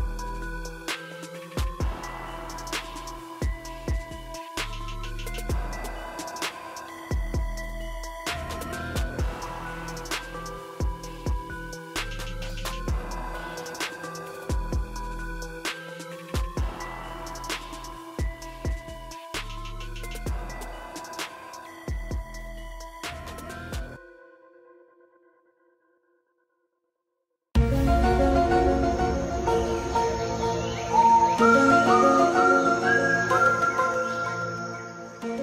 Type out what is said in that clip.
(no speech)